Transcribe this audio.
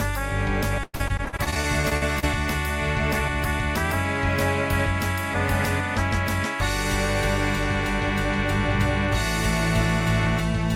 (no speech)